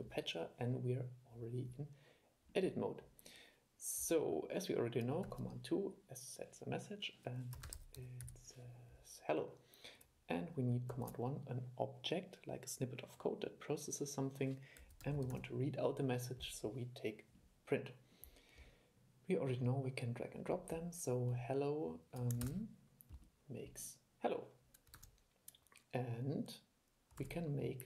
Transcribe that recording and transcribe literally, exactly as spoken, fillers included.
the patcher, and we're already in edit mode. So as we already know, command two sets a message and it says hello. And we need command one, an object like a snippet of code that processes something, and we want to read out the message, so we take print. We already know we can drag and drop them, so hello um, makes hello. And we can make